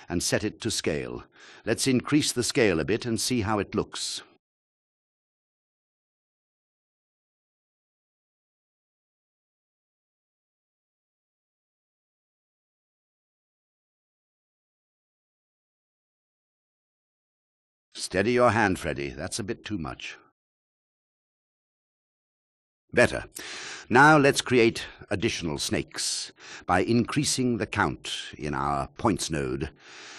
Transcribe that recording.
and set it to scale. Let's increase the scale a bit and see how it looks. Steady your hand, Freddy. That's a bit too much. Better. Now let's create additional snakes by increasing the count in our points node.